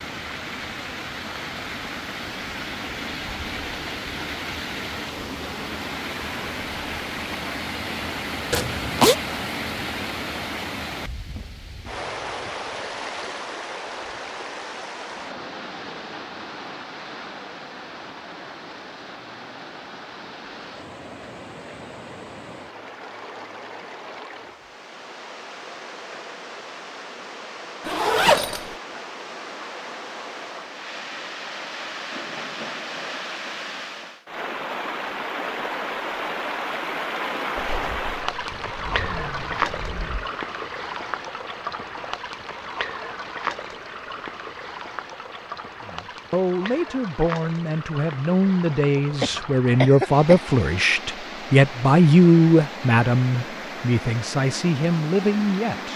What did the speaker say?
O later born, and to have known the days wherein your father flourished, yet by you, madam, methinks I see him living yet.